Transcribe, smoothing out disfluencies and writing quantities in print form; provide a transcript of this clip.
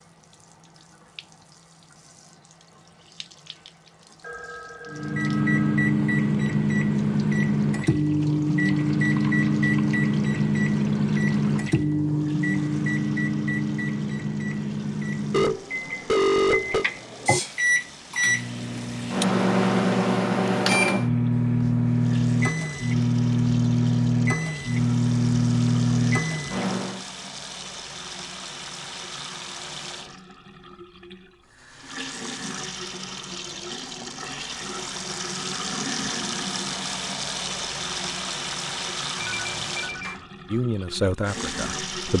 Union of South Africa, the